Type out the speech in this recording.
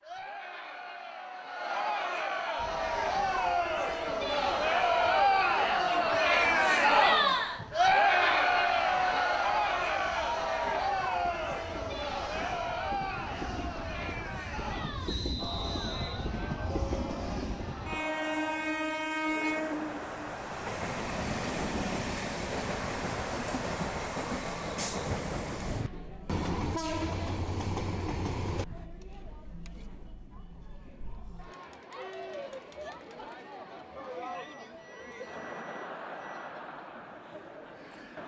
(no speech)